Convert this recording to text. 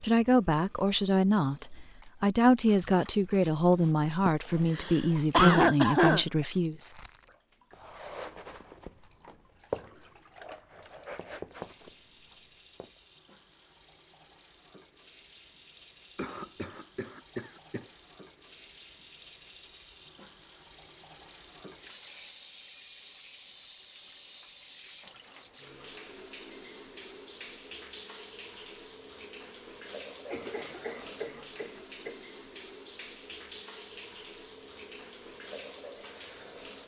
Should I go back, or should I not? I doubt he has got too great a hold in my heart for me to be easy presently if I should refuse.